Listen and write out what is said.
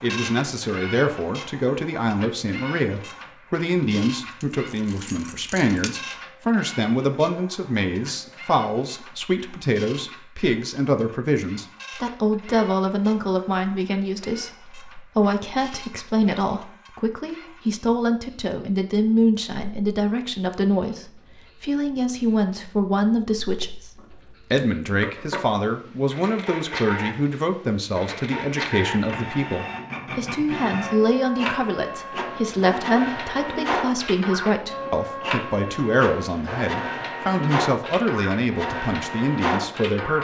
It was necessary, therefore, to go to the island of St. Maria, where the Indians, who took the Englishmen for Spaniards, furnished them with abundance of maize, fowls, sweet potatoes, pigs, and other provisions. That old devil of an uncle of mine, began Eustace. Oh, I can't explain it all. Quickly, he stole on tiptoe in the dim moonshine in the direction of the noise, feeling as he went for one of the switches. Edmund Drake, his father, was one of those clergy who devote themselves to the education of the people. His 2 hands lay on the coverlet, his left hand tightly clasping his right. Hit by 2 arrows on the head, found himself utterly unable to punish the Indians for their